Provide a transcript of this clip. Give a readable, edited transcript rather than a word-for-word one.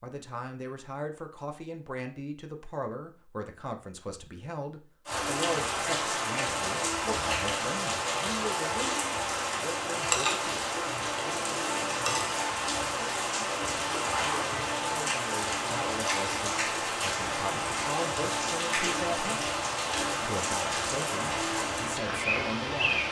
By the time they retired for coffee and brandy to the parlor where the conference was to be held, the large ex-master was almost gone. He was he said so on the lawn.